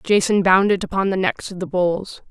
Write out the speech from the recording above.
Jason bounded upon the necks of the bulls.